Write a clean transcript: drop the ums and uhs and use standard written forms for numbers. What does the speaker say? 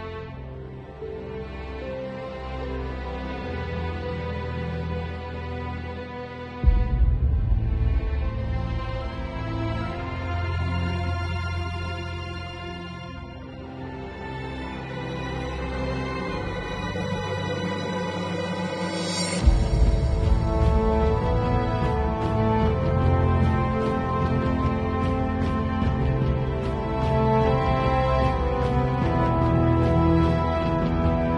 (no speech)